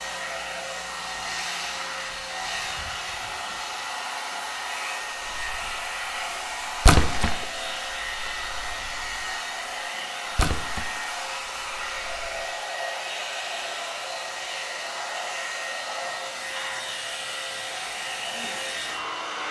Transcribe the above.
(no speech)